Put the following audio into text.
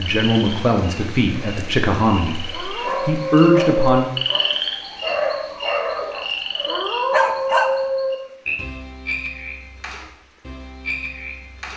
General McClellan's defeat at the Chickahominy, he urged upon